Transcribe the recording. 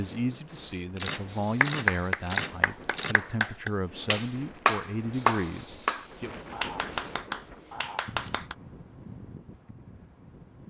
It is easy to see that if a volume of air at that height at a temperature of 70 or 80 degrees,